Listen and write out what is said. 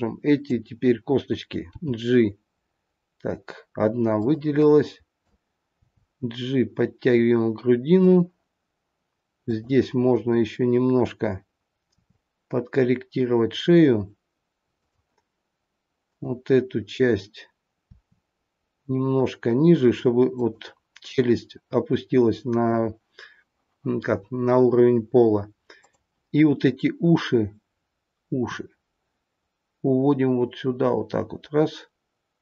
посмотрим. Эти теперь косточки G. Так, одна выделилась. G подтягиваем грудину. Здесь можно еще немножко подкорректировать шею. Вот эту часть немножко ниже, чтобы вот челюсть опустилась на уровень пола. И вот эти уши уводим вот сюда, вот так вот, раз.